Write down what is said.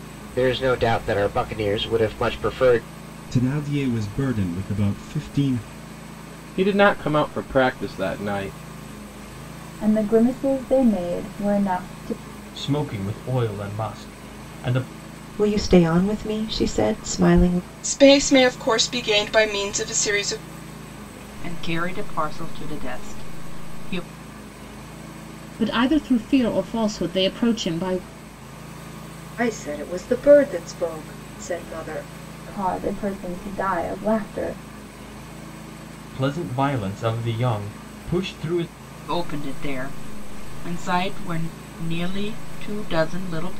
There is no doubt that our buccaneers would have much preferred... Thénardier was burdened with about 15... He did not come out for practice that night. And the grimaces they made were enough to... Smoking with oil and musk, and the... Will you stay on with me? She said, smiling. Space may of course be gained by means of a series of... And carried a parcel to the desk. But either through fear or falsehood they approach him by... I said it was the bird that spoke, said Mother. Cause a person to die of laughter. Pleasant violence of the young pushed through it. Opened it there. Inside were nearly 24 little